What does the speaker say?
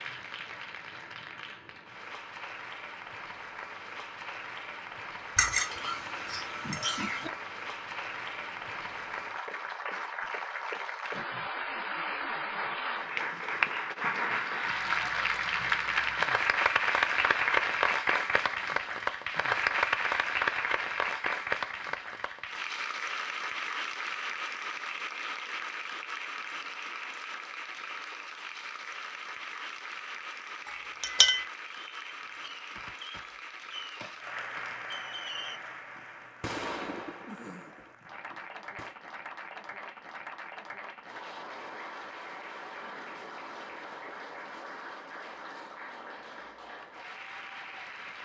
(no speech)